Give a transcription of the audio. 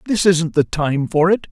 This isn't the time for it.